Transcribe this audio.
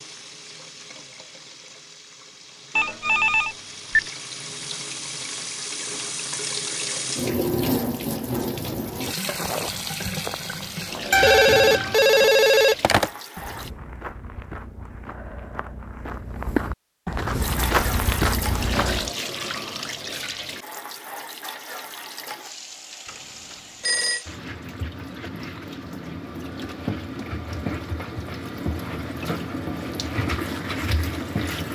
(no speech)